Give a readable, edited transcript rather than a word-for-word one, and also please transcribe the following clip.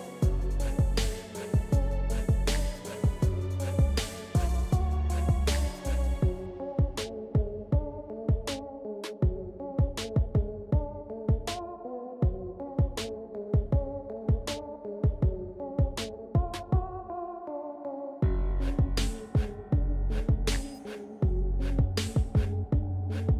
(no speech)